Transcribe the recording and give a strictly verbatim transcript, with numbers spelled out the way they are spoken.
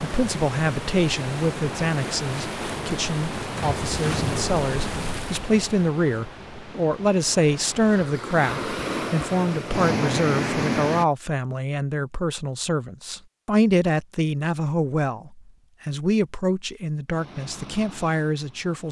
The principal habitation, with its annexes, kitchen, offices, and cellars, was placed in the rear, or let us say stern of the craft, and formed a part reserved for the Garral family and their personal servants. Find it at the Navajo Well. As we approach in the darkness, the campfire is a cheerful